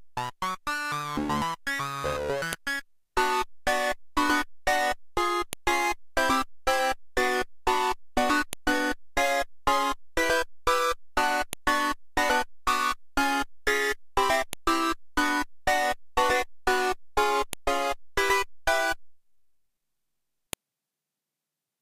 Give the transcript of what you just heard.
(no speech)